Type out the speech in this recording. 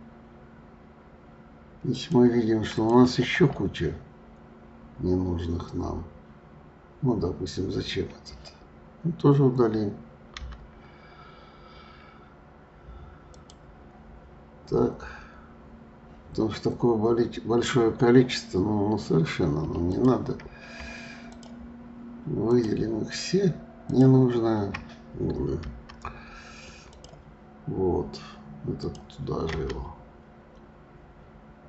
Здесь мы видим, что у нас еще куча ненужных нам. Ну, допустим, зачем этот? Мы тоже удалим. Так. Потому что такое большое количество, ну, совершенно не надо. Выделим их все ненужные. Вот. Этот туда же его.